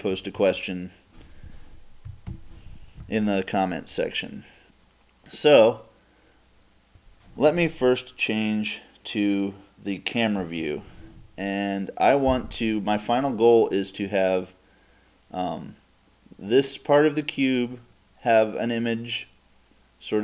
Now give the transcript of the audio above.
post a question in the comments section. So let me first change to the camera view, and my final goal is to have this part of the cube have an image